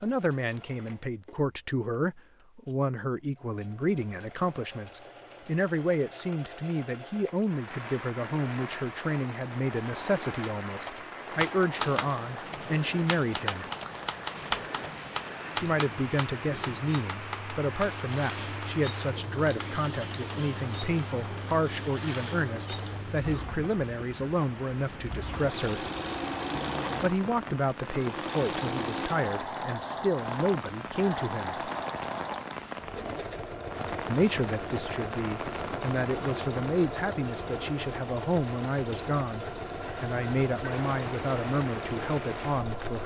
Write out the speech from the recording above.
Another man came and paid court to her, one her equal in breeding and accomplishments. In every way it seemed to me that he only could give her the home which her training had made a necessity almost. I urged her on, and she married him. She might have begun to guess his meaning, but apart from that, she had such dread of contact with anything painful, harsh, or even earnest, that his preliminaries alone were enough to distress her. But he walked about the paved court till he was tired, and still nobody came to him. Nature that this should be, and that it was for the maid's happiness that she should have a home when I was gone, and I made up my mind without a murmur to help it on for